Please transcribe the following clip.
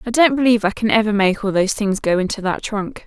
I don't believe I can ever make all those things go into that trunk.